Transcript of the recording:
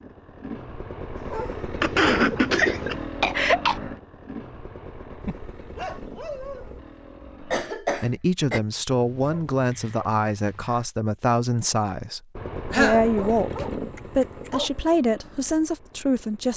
And each of them stole one glance of the eyes that cost them 1,000 sighs. There you walk. But as she played it, her sense of truth and justice